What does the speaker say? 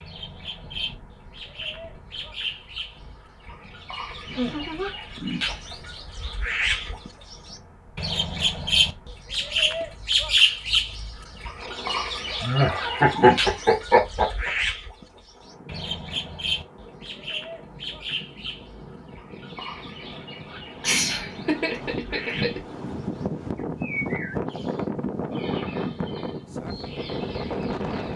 (no speech)